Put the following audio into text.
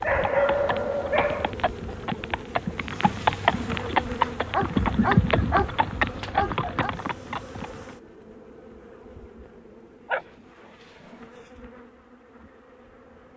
(no speech)